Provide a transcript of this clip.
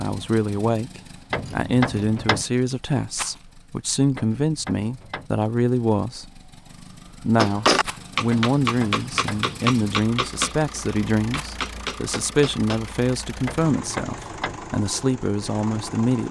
I was really awake, I entered into a series of tests, which soon convinced me that I really was. Now, when one dreams, and in the dream suspects that he dreams, the suspicion never fails to confirm itself, and the sleeper is almost immediately